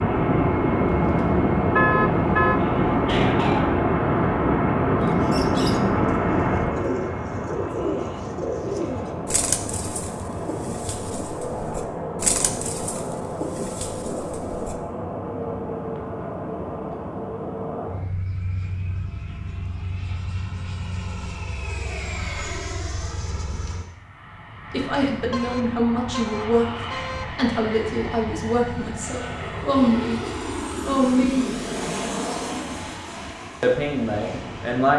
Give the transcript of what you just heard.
If I had but known how much you were worth, and how little I was worth myself. Oh me, oh me. The pain, right? And like